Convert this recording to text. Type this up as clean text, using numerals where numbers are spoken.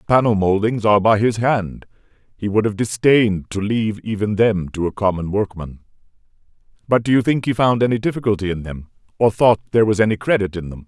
Panel mouldings are by his hand. He would have disdained to leave even them to a common workman. But do you think he found any difficulty in them, or thought there was any credit in them?